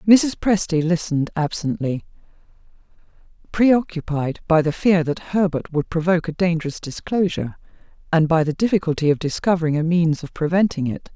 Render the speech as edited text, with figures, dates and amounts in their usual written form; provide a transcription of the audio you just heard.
Mrs. Presty listened absently, preoccupied by the fear that Herbert would provoke a dangerous disclosure, and by the difficulty of discovering a means of preventing it.